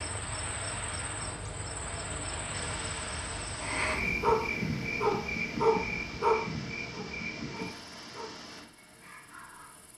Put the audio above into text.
(no speech)